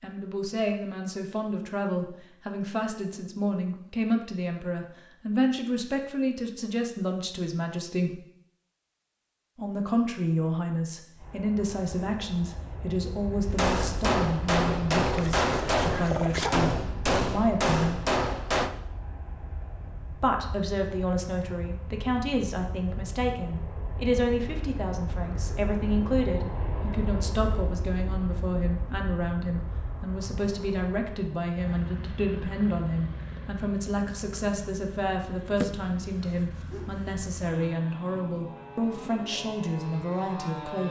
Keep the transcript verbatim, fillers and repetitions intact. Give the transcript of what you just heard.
And de Beausset, the man so fond of travel, having fasted since morning, came up to the Emperor, and ventured respectfully to suggest lunch to his Majesty. "On the contrary, your Highness, in indecisive actions it is always the most stubborn who remain victors," replied Robespierre. "That's my opinion." "But," observed the honest notary, "the Count is, I think, mistaken. It is only fifty thousand francs, everything included." He could not stop what was going on before him and around him, and was supposed to be directed by him and to depend on him, and from its lack of success this affair for the first time seemed to him unnecessary and horrible. All French soldiers in a variety of clothing.